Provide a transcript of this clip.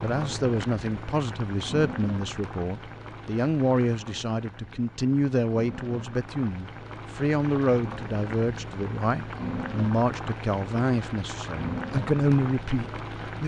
But as there was nothing positively certain in this report, the young warriors decided to continue their way towards Béthune, free on the road to diverge to the right and march to Calvin if necessary. I can only repeat,